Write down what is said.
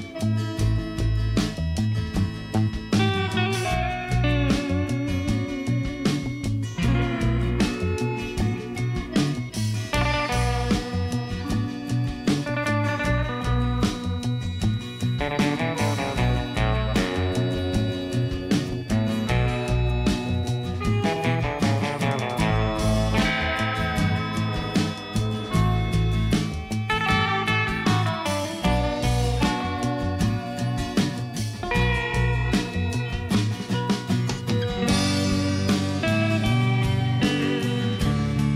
(no speech)